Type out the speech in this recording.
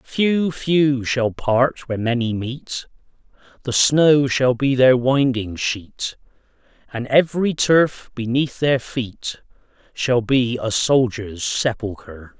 Few shall part where many meet. The snow shall be their winding sheet, and every turf beneath their feet shall be a soldier's sepulchre.